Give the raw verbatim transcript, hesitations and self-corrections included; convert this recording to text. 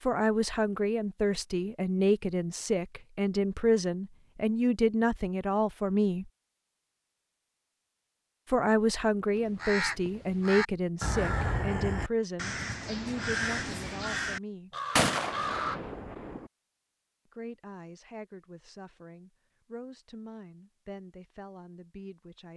For I was hungry and thirsty, and naked and sick, and in prison, and you did nothing at all for me. For I was hungry and thirsty, and naked and sick, and in prison, and you did nothing at all for me. Great eyes, haggard with suffering, rose to mine, then they fell on the bead which I